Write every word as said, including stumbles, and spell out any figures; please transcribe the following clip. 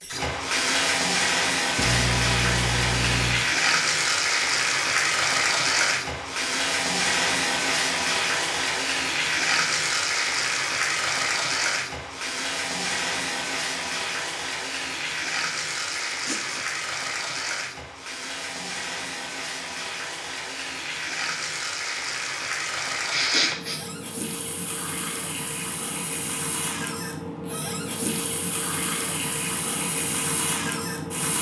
(no speech)